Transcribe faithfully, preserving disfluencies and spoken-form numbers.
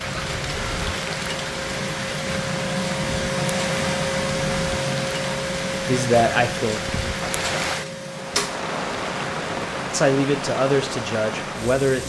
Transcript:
is that I think I leave it to others to judge whether it